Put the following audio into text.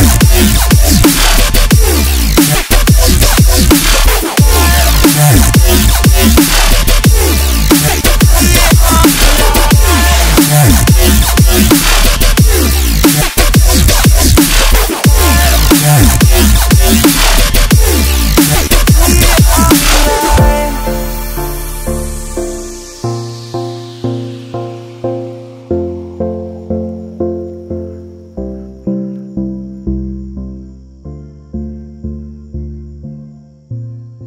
(no speech)